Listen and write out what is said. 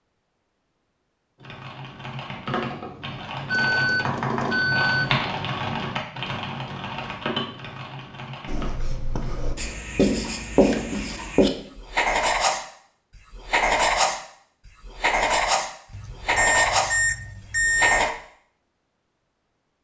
(no speech)